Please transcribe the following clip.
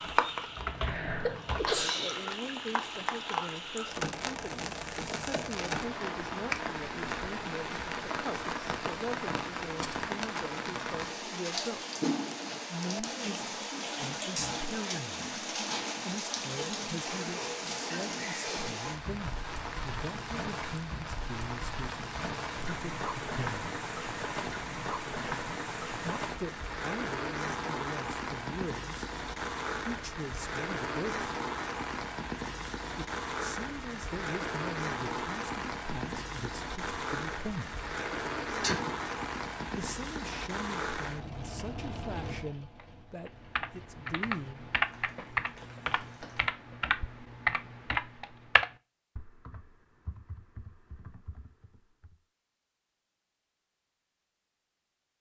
Well, in one boost to help within a personal company, a customer essentially does not commit anything more than just a pulse, or login details to the mobility software drop. Name is important in such an arrangement and is clear because he will select his key and then, without modifying his keys, will put it again. After hours he lost the words, which was one of the ghosts. It seemed as though his memory refused to pass this particular point. The sun was shining upon it in such a fashion that its gleam